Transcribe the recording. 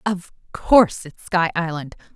Of course it's Sky Island.